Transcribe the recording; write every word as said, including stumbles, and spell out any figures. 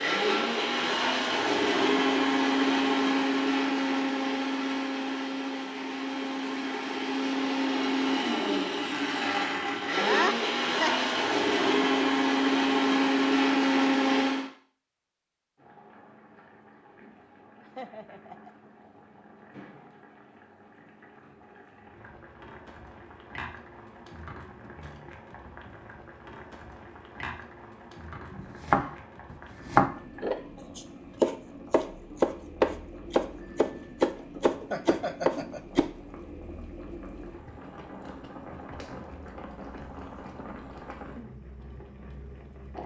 (no speech)